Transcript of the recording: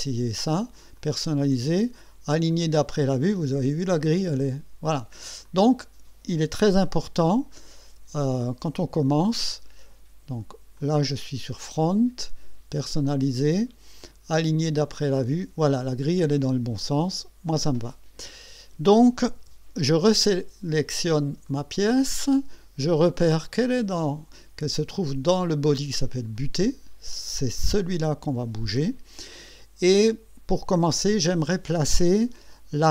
c'est ça, personnalisé, aligné d'après la vue. Vous avez vu la grille, elle est... Voilà. Donc, il est très important quand on commence. Donc là, je suis sur Front, personnalisé, aligné d'après la vue. Voilà, la grille, elle est dans le bon sens. Moi, ça me va. Donc, je resélectionne ma pièce. Je repère qu'elle se trouve dans le body qui s'appelle buté. C'est celui-là qu'on va bouger. Et pour commencer, j'aimerais placer la